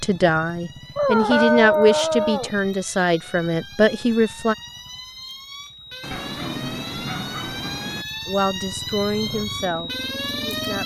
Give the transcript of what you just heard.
to die, and he did not wish to be turned aside from it, but he reflected while destroying himself. He was not